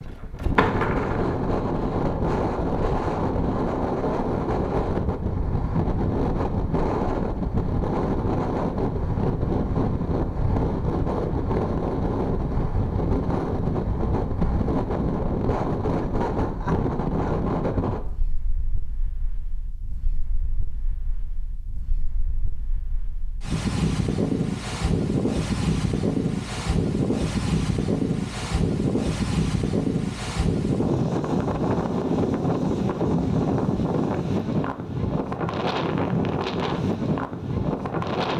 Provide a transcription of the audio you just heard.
(no speech)